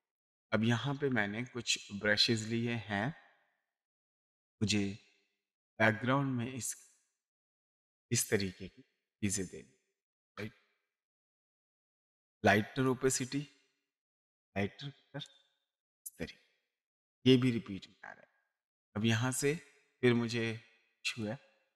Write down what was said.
अब यहाँ पे मैंने कुछ ब्रशेज़ लिए हैं। मुझे बैकग्राउंड में इस तरीके की चीज़ें देनी, right. Lighter opacity, lighter colour, इस तरीके, ये भी रिपीट में आ रहा है। अब यहाँ से फिर मुझे हुआ